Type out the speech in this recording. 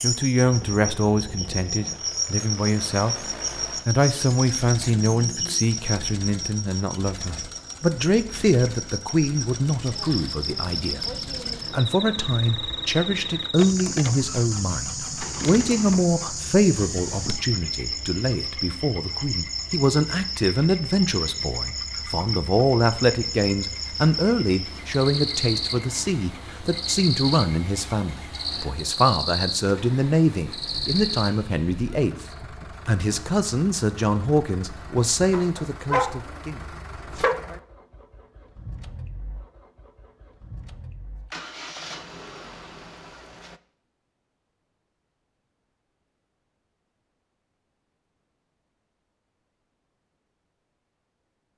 You're too young to rest always contented, living by yourself, and I some way fancy no one could see Catherine Linton and not love her. But Drake feared that the Queen would not approve of the idea, and for a time cherished it only in his own mind, waiting a more favourable opportunity to lay it before the Queen. He was an active and adventurous boy, fond of all athletic games, and early showing a taste for the sea that seemed to run in his family, for his father had served in the Navy in the time of Henry VIII, and his cousin, Sir John Hawkins, was sailing to the coast of Guinea.